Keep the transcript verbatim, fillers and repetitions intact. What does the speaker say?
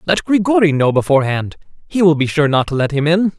Let Grigori know beforehand. He will be sure not to let him in.